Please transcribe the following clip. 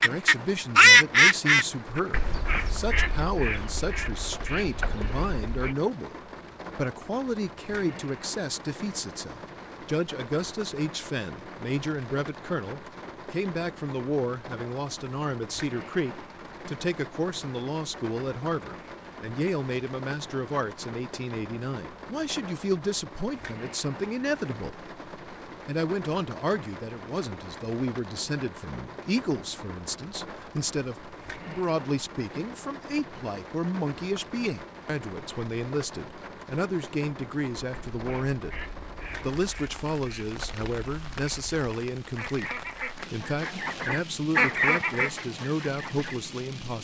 Their exhibitions of it may seem superb. Such power and such restraint combined are noble. But a quality carried to excess defeats itself. Judge Augustus H. Fenn, Major and Brevet Colonel, came back from the war, having lost an arm at Cedar Creek, to take a course in the law school at Harvard, and Yale made him a Master of Arts in 1889. Why should you feel disappointment at something inevitable? And I went on to argue that it wasn't as though we were descended from eagles, for instance, instead of, broadly speaking, from ape-like or monkeyish beings. Graduates when they enlisted, and others gained degrees after the war ended. The list which follows is, however, necessarily incomplete. In fact, an absolutely correct list is no doubt hopelessly impossible.